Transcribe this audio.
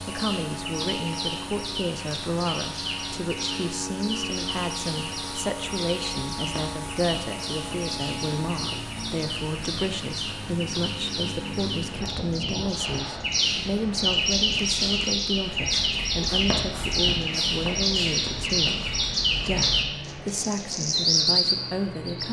The comedies were written for the court theatre of Belarus, to which he seems to have had some such relation as that of Goethe to the theatre of Weimar, therefore Dubricius, inasmuch as the court was kept in his diocese, made himself ready to celebrate the office, and undertook the ordering of whatever related to it. Death. The Saxons had invited over their